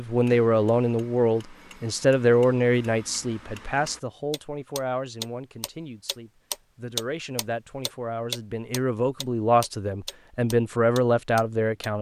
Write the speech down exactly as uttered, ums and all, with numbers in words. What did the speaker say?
when they were alone in the world, instead of their ordinary night's sleep, had passed the whole twenty-four hours in one continued sleep. The duration of that twenty-four hours had been irrevocably lost to them, and been forever left out of their account